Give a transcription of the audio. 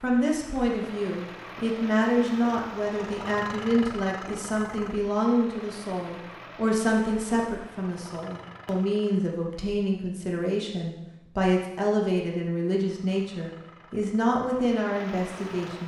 From this point of view, it matters not whether the active intellect is something belonging to the soul or something separate from the soul, a means of obtaining consideration by its elevated and religious nature is not within our investigation.